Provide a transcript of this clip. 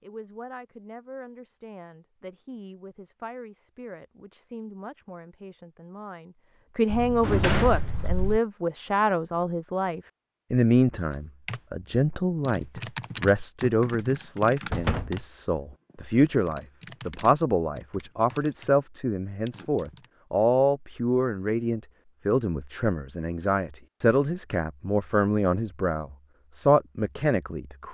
It was what I could never understand, that he, with his fiery spirit, which seemed much more impatient than mine, could hang over the books and live with shadows all his life. In the meantime, a gentle light rested over this life and this soul. The future life, the possible life, which offered itself to him henceforth, all pure and radiant, filled him with tremors and anxiety, settled his cap more firmly on his brow, sought mechanically to